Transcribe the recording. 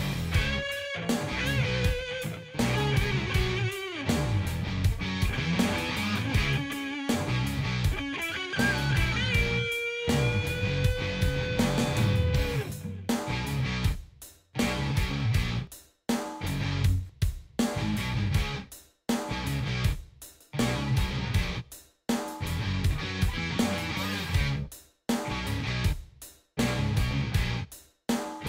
(no speech)